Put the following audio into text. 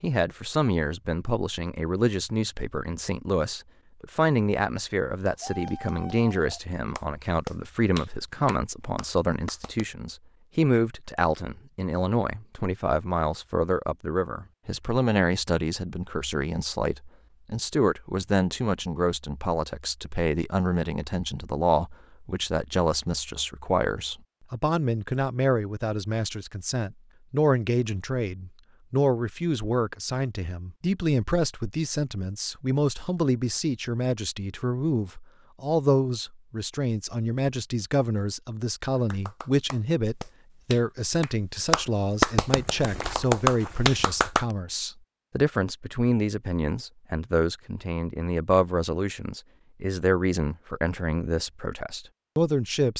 He had for some years been publishing a religious newspaper in St. Louis, but finding the atmosphere of that city becoming dangerous to him on account of the freedom of his comments upon Southern institutions, he moved to Alton, in Illinois, 25 miles further up the river. His preliminary studies had been cursory and slight, and Stuart was then too much engrossed in politics to pay the unremitting attention to the law which that jealous mistress requires. A bondman could not marry without his master's consent, nor engage in trade, nor refuse work assigned to him. Deeply impressed with these sentiments, we most humbly beseech your Majesty to remove all those restraints on your Majesty's governors of this colony which inhibit their assenting to such laws as might check so very pernicious a commerce. The difference between these opinions and those contained in the above resolutions is their reason for entering this protest. Northern ships